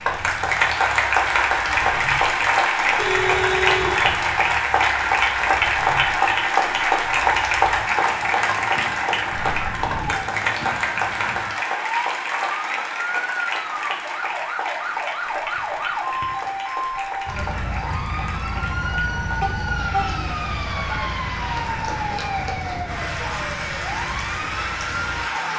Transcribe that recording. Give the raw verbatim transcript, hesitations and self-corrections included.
(no speech)